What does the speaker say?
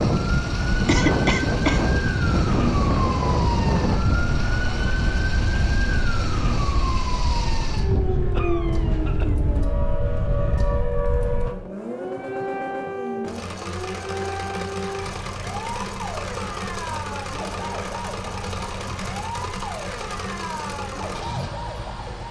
(no speech)